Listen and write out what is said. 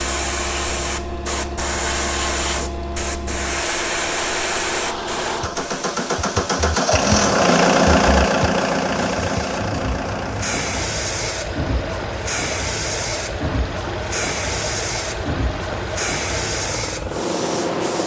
(no speech)